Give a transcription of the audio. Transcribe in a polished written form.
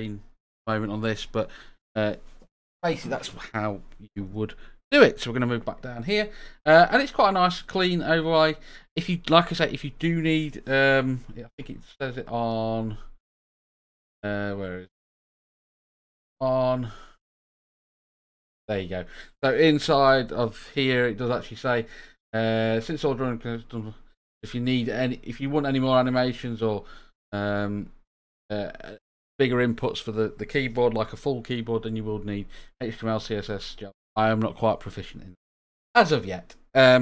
moment on this, but basically that's how you would do it. So we're going to move back down here, and it's quite a nice clean overlay. If you, like I say, if you do need, I think it says it on where is it? On, there you go. So inside of here it does actually say since ordering, if you need any, if you want any more animations or bigger inputs for the keyboard, like a full keyboard, then you will need HTML, CSS. I am not quite proficient in as of yet.